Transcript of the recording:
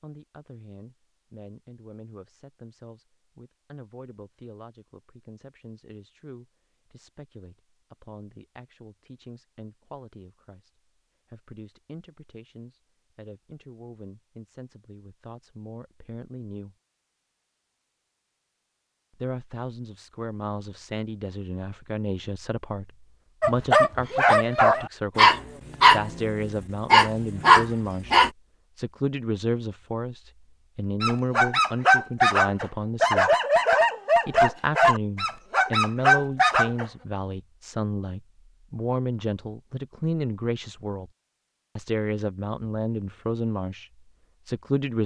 On the other hand, men and women who have set themselves, with unavoidable theological preconceptions it is true, to speculate upon the actual teachings and quality of Christ, have produced interpretations that have interwoven insensibly with thoughts more apparently new. There are thousands of square miles of sandy desert in Africa and Asia set apart, much of the Arctic and Antarctic circles, vast areas of mountain land and frozen marsh, secluded reserves of forest, and innumerable unfrequented lands upon the sea. It was afternoon, and the mellow Thames Valley sunlight, warm and gentle, lit a clean and gracious world. Vast areas of mountain land and frozen marsh, secluded